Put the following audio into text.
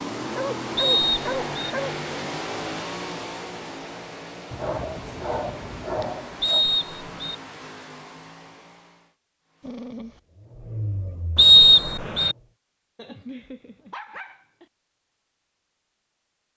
(no speech)